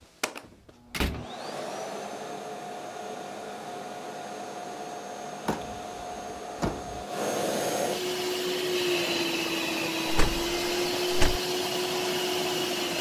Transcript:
(no speech)